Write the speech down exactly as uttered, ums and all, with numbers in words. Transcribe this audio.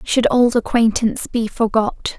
should old acquaintance be forgot.